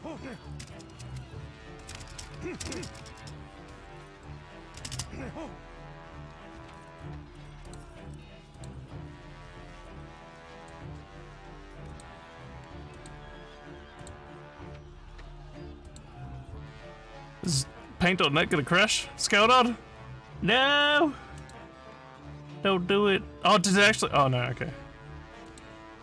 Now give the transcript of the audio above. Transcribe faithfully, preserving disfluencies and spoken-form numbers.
Is paint on that gonna crash? Scout on? No! Don't do it. Oh, did it actually? Oh no, okay.